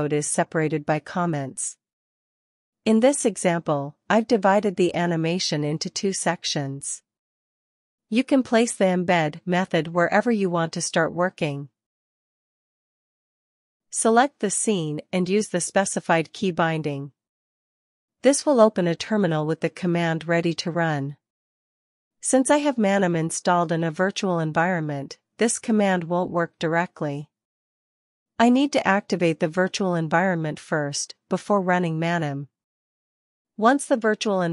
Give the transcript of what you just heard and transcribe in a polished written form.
is separated by comments. In this example, I've divided the animation into 2 sections. You can place the embed method wherever you want to start working. Select the scene and use the specified key binding. This will open a terminal with the command ready to run. Since I have Manim installed in a virtual environment, this command won't work directly. I need to activate the virtual environment first, before running Manim. Once the virtual